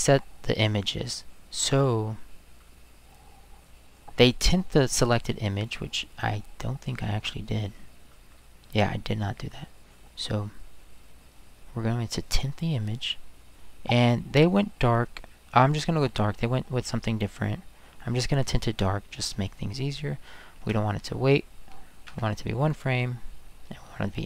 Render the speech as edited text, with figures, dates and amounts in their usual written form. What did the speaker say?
set the images. So they tint the selected image, which I don't think I actually did. Yeah, I did not do that. So we're going to tint the image, and they went dark. I'm just going to go dark. They went with something different. I'm just going to tint it dark, just to make things easier. We don't want it to wait. We want it to be one frame, and we want it to be